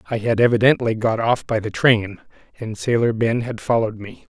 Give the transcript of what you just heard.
I had evidently got off by the train, and Sailor Ben had followed me.